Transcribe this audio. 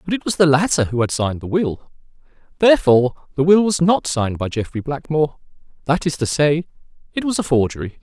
but it was the latter who had signed the will. Therefore, the will was not signed by Geoffrey Blackmore. That is to say, it was a forgery.